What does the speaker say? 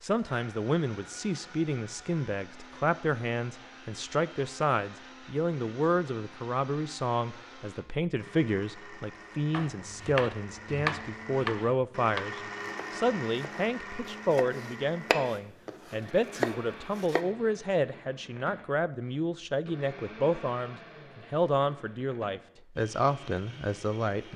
Sometimes the women would cease beating the skin bags to clap their hands and strike their sides, yelling the words of the corroboree song as the painted figures, like fiends and skeletons, danced before the row of fires. Suddenly, Hank pitched forward and began falling, and Betsy would have tumbled over his head had she not grabbed the mule's shaggy neck with both arms and held on for dear life. As often as the light